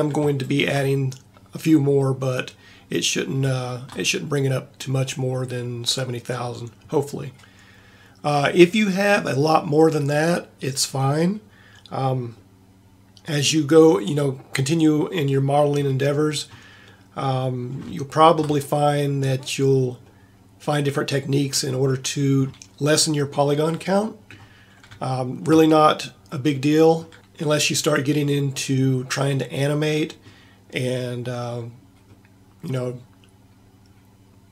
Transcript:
I'm going to be adding a few more, but it shouldn't bring it up to much more than 70,000, hopefully. If you have a lot more than that, it's fine. As you go, continue in your modeling endeavors, you'll probably find that you'll find different techniques in order to lessen your polygon count. Really not a big deal unless you start getting into trying to animate and